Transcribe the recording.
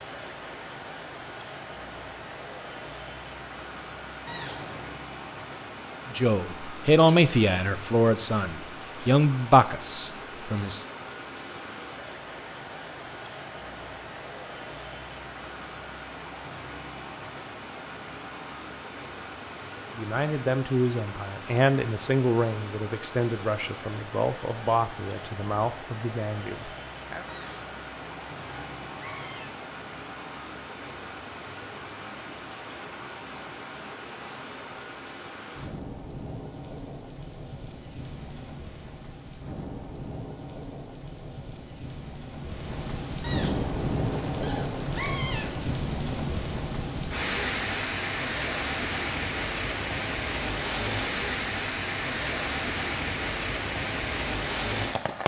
Jove, Hail Almathea and her florid son, young Bacchus from his... united them to his empire, and in a single reign would have extended Russia from the Gulf of Bothnia to the mouth of the Danube.